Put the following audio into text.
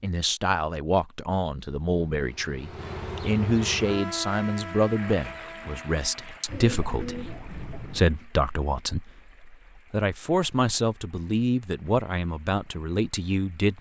In this style they walked on to the mulberry tree, in whose shade Simon's brother Ben was resting. "Difficulty," said Dr. Watson, "that I force myself to believe that what I am about to relate to you did